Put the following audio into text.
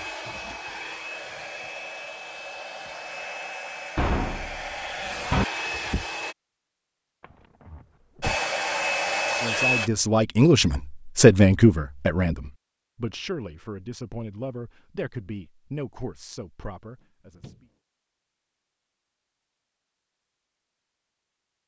"I dislike Englishmen," said Vancouver at random. But surely for a disappointed lover there could be no course so proper as a speech.